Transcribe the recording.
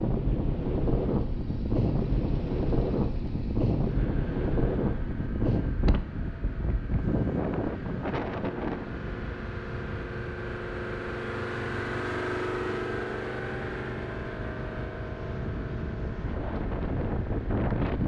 (no speech)